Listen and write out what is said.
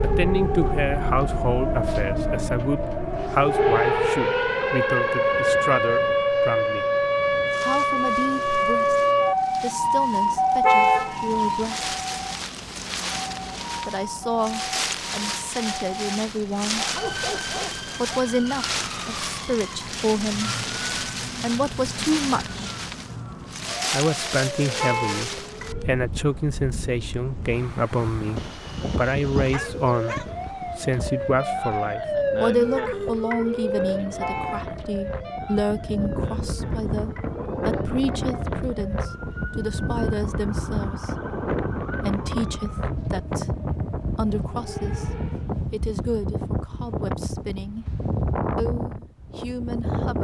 Attending to her household affairs as a good housewife should, retorted Strutter promptly. How from a deep breast the stillness fetcheth through her breast, that I saw and scented in every one what was enough of spirit for him, and what was too much. I was panting heavily, and a choking sensation came upon me, but I raced on, since it was for life. While they looked for long evenings at a crafty, lurking cross spider that preacheth prudence to the spiders themselves, and teacheth that under crosses it is good for cobweb spinning. O human hubbub!